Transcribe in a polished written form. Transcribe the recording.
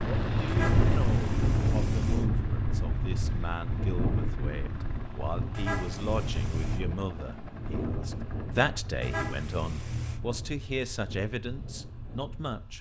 What do you know of the movements of this man Gilverthwaite while he was lodging with your mother?" he asked. "That day," he went on, "was to hear such evidence? Not much.